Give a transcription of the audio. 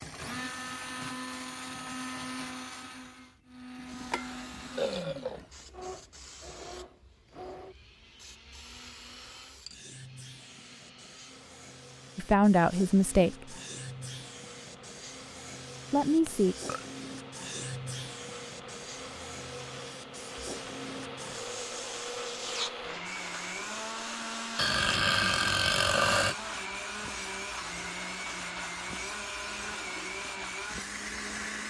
He found out his mistake. Let me see.